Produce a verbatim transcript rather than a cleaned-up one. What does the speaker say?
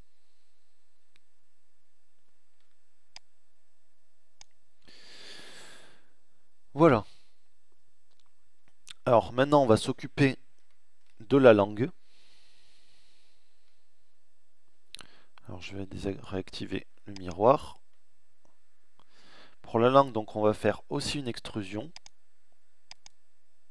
Voilà. Alors maintenant on va s'occuper de la langue. Alors je vais réactiver le miroir. Pour la langue, donc on va faire aussi une extrusion.